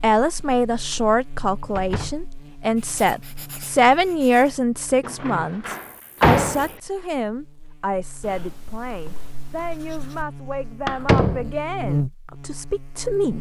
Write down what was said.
Alice made a short calculation and said, 7 years and 6 months. I said to him, I said it plain, then you must wake them up again to speak to me.